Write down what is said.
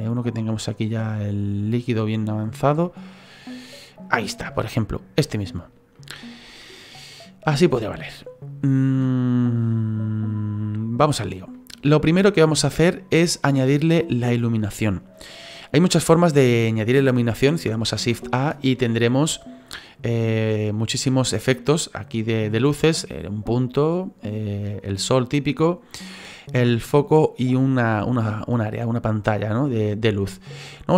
Uno que tengamos aquí ya el líquido bien avanzado. Ahí está, por ejemplo, este mismo. Así puede valer. Vamos al lío. Lo primero que vamos a hacer es añadirle la iluminación. Hay muchas formas de añadir iluminación. Si damos a Shift A y tendremos muchísimos efectos aquí de luces. Un punto, el sol típico, el foco y un área, una pantalla, ¿no? de luz.